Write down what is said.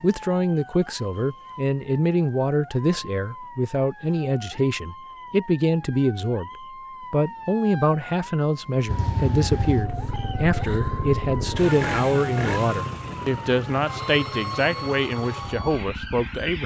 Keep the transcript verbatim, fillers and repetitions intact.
Withdrawing the quicksilver and admitting water to this air without any agitation, it began to be absorbed, but only about half an ounce measure had disappeared after it had stood an hour in the water. It does not state the exact way in which Jehovah spoke to Abraham.